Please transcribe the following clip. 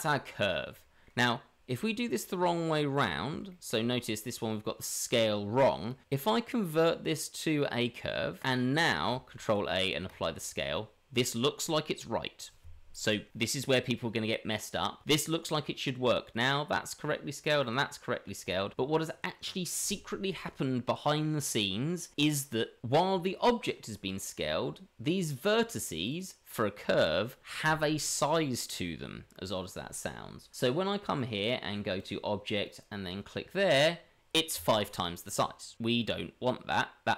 our curve. Now, if we do this the wrong way round, so notice this one we've got the scale wrong. If I convert this to a curve and now Control A and apply the scale, this looks like it's right. So this is where people are going to get messed up. This looks like it should work. Now that's correctly scaled and that's correctly scaled. But what has actually secretly happened behind the scenes is that while the object has been scaled, these vertices for a curve have a size to them, as odd as that sounds. So when I come here and go to Object and then click there, it's 5 times the size. We don't want that.